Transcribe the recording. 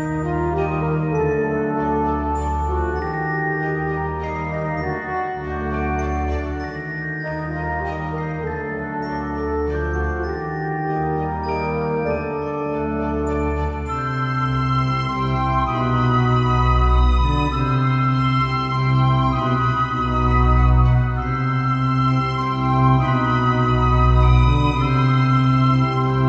(no speech)